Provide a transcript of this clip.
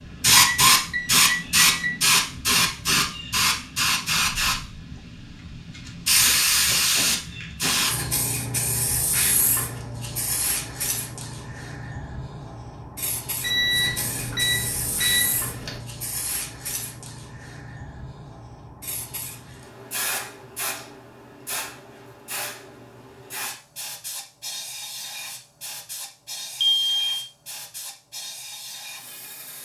(no speech)